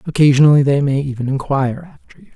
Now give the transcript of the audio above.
Occasionally they may even inquire after you.